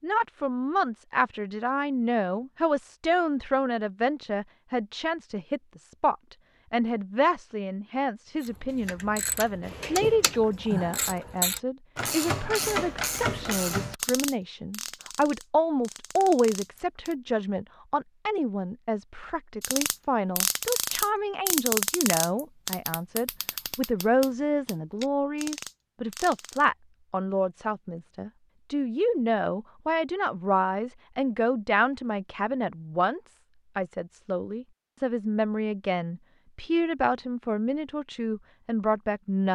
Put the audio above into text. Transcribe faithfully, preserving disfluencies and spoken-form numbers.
Not for months after did I know how a stone thrown at a venture had chanced to hit the spot, and had vastly enhanced his opinion of my cleverness. Lady Georgina, I answered, is a person of exceptional discrimination. I would almost always accept her judgment on anyone as practically final. Those charming angels, you know, I answered, with the roses and the glories, but it fell flat on Lord Southminster. Do you know why I do not rise and go down to my cabin at once? I said slowly. Of his memory again, peered about him for a minute or two, and brought back nothing.